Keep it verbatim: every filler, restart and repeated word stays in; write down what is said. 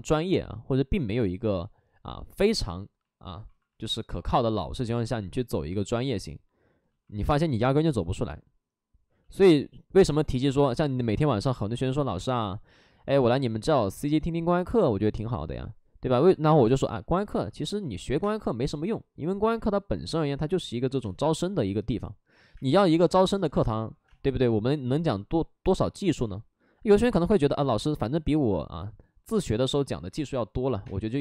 专业啊，或者并没有一个啊非常啊就是可靠的老师情况下，你去走一个专业型，你发现你压根就走不出来。所以为什么提及说，像你每天晚上很多学生说，老师啊，哎，我来你们教 C G 听听公开课，我觉得挺好的呀，对吧？为然后我就说啊，公开课其实你学公开课没什么用，因为公开课它本身而言，它就是一个这种招生的一个地方。你要一个招生的课堂，对不对？我们能讲多多少技术呢？有些人可能会觉得啊，老师反正比我啊自学的时候讲的技术要多了，我觉得就